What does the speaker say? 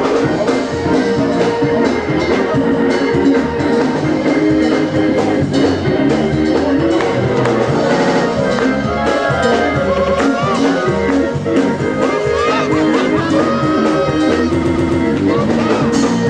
(no speech)